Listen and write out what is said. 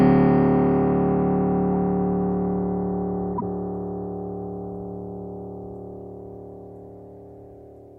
(no speech)